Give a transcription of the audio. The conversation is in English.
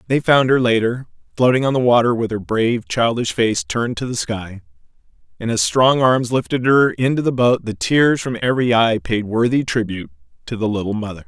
They found her later, floating on the water with her brave, childish face turned to the sky. And as strong arms lifted her into the boat, the tears from every eye paid worthy tribute to the little mother.